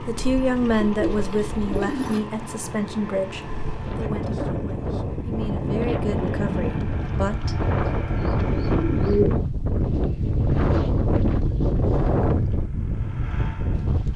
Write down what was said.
The two young men that was with me left me at Suspension Bridge. They went his way. He made a very good recovery, but...